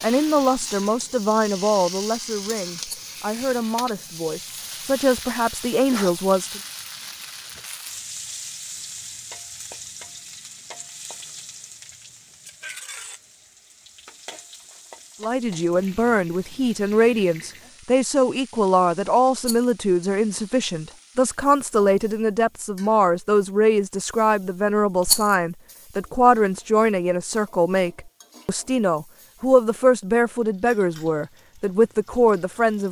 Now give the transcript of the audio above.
And in the lustre most divine of all, the lesser ring, I heard a modest voice, such as perhaps the angel's was to... lighted you and burned with heat and radiance. They so equal are that all similitudes are insufficient. Thus constellated in the depths of Mars, those rays describe the venerable sign that quadrants joining in a circle make. Faustino, who of the first barefooted beggars were, that with the cord the friends of